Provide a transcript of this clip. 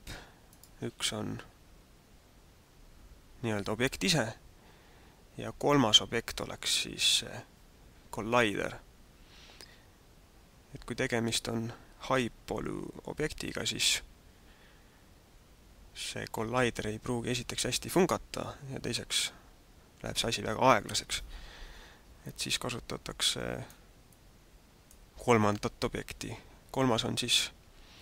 üks on nii-öelda objekt ise ja kolmas objekt oleks siis collider. Et kui tegemist on Hypolu objektiga, siis see collider ei pruugi esiteks hästi fungata ja teiseks läheb see asi väga aeglaseks. Et siis kasutatakse kolmandat objekti. Kolmas on siis